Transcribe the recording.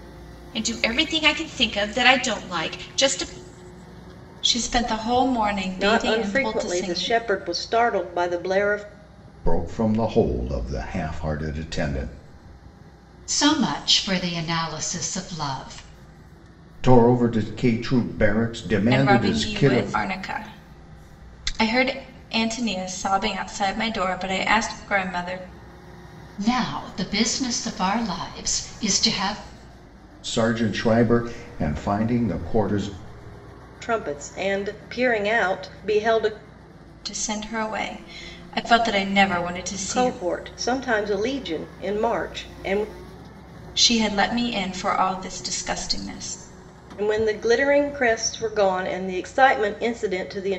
and do everything I can think of that I don't like, just to... She spent the whole morning bathing and poulticing. The shepherd was startled by the blare of... broke from the hold of the half-hearted attendant. So much for the analysis of love. Tore over to K-Troop barracks, demanded his kid of... Arnica. I heard Antonia sobbing outside my door, but I asked grandmother... Now, the business of our lives is to have... Sergeant Schreiber, and finding the quarters... trumpets, and, peering out, beheld a... to send her away. I felt that I never wanted to see cohort, sometimes a legion, in March, and... She had let me in for all this disgustingness. And when the glittering crests were gone and the excitement incident to the